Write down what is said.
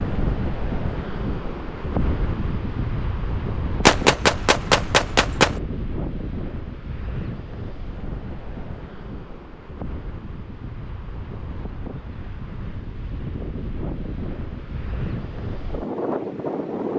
(no speech)